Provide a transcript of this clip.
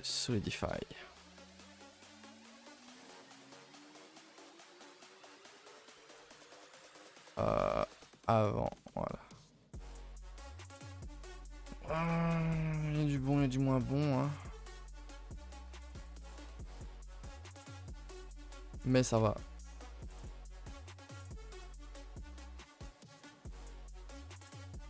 Solidify. Avant, voilà. Il y a du bon, il y a du moins bon, hein. Mais ça va.